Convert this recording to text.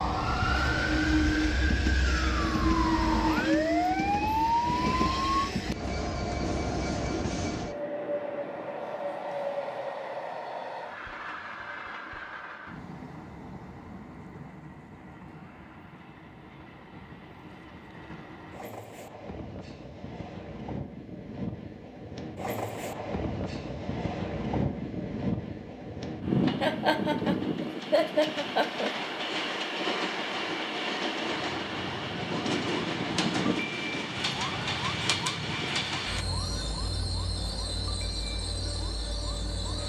(no speech)